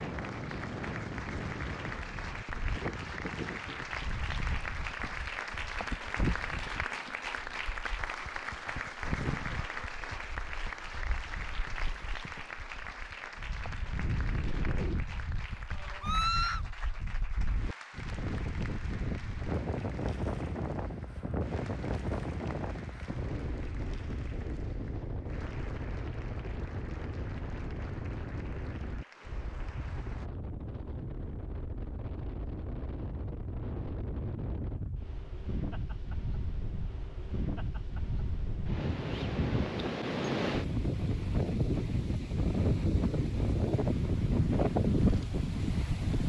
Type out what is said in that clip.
(no speech)